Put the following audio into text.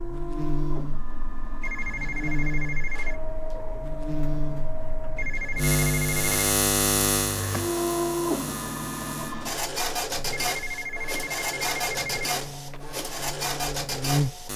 (no speech)